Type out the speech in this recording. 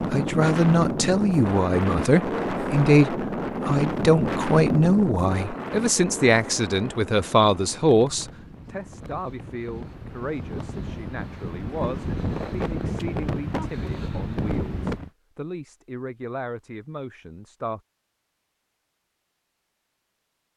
I'd rather not tell you why, Mother. Indeed, I don't quite know why. Ever since the accident with her father's horse, Tess Darbyfield, courageous as she naturally was, had been exceedingly timid on wheels. The least irregularity of motion startled